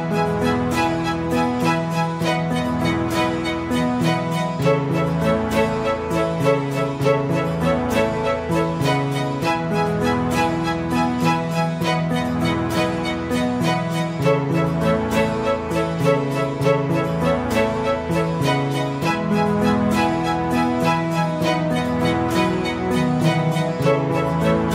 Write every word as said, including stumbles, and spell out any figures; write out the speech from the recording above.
(no speech)